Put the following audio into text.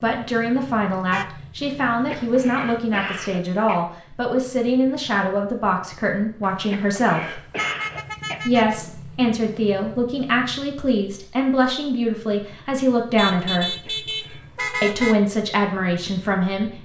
But during the final act she found that he was not looking at the stage at all, but was sitting in the shadow of the box curtain, watching herself. "Yes," answered Theo, looking actually pleased, and blushing beautifully as he looked down at her. To win such admiration from him,